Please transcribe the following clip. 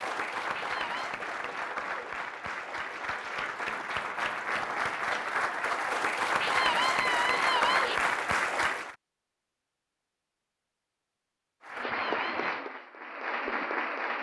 (no speech)